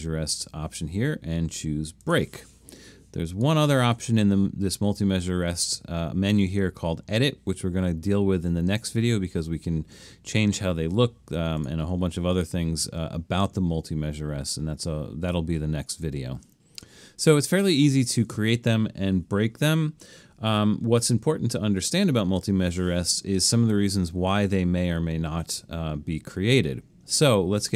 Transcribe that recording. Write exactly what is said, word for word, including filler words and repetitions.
rest option here and choose break. There's one other option in the, this multi-measure rest uh, menu here called edit, which we're going to deal with in the next video because we can change how they look um, and a whole bunch of other things uh, about the multi-measure rest, and that's a, that'll be the next video. So it's fairly easy to create them and break them. Um, what's important to understand about multi-measure rests is some of the reasons why they may or may not uh, be created. So let's get